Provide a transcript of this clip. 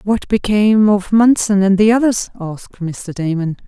"What became of Munson and the others?" asked Mr. Damon.